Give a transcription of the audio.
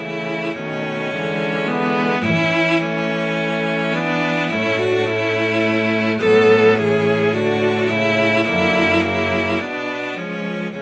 (no speech)